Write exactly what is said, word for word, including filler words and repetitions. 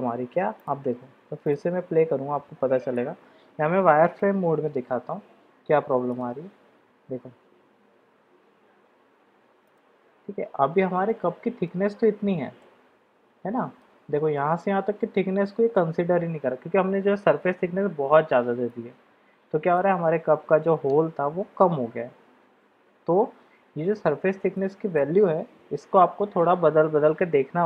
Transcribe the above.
हमारी क्या आप देखो। तो फिर से मैं प्ले करूँगा, आपको पता चलेगा। या मैं वायर फ्रेम मोड में दिखाता हूँ क्या प्रॉब्लम आ रही है, देखो। ठीक है, अभी हमारे कप की थिकनेस तो इतनी है है ना, देखो यहाँ से यहाँ तक की थिकनेस को ये कंसिडर ही नहीं करा, क्योंकि हमने जो सरफेस थिकनेस बहुत ज़्यादा दे दी है। तो क्या हो रहा है, हमारे कप का जो होल था वो कम हो गया है। तो ये जो सरफेस थिकनेस की वैल्यू है, इसको आपको थोड़ा बदल बदल के देखना